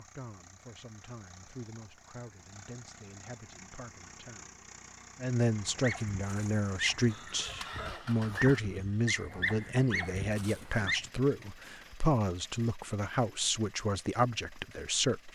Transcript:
gone for some time through the most crowded and densely inhabited part of the town, and then striking down a narrow street, more dirty and miserable than any they had yet passed through, paused to look for the house which was the object of their search.